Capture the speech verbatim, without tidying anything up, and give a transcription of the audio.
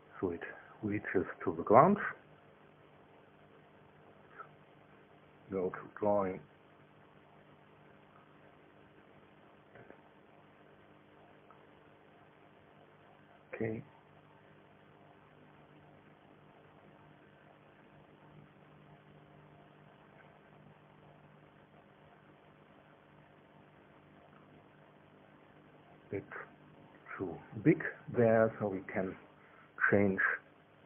So it reaches to the ground. Go to drawing. Okay. It's too big there, so we can change